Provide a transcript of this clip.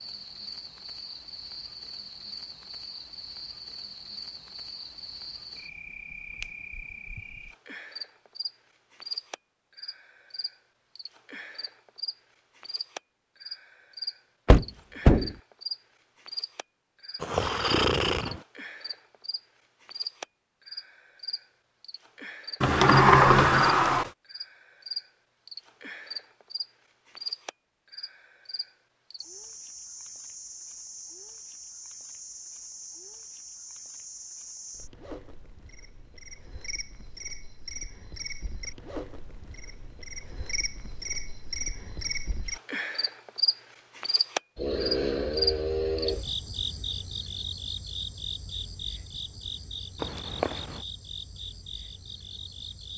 (no speech)